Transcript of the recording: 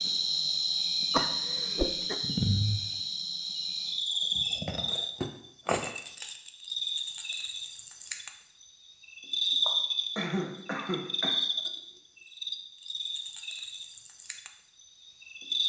(no speech)